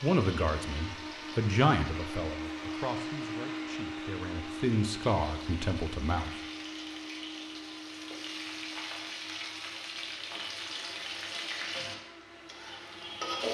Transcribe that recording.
One of the guardsmen, a giant of a fellow, across whose right cheek there ran a thin scar from temple to mouth.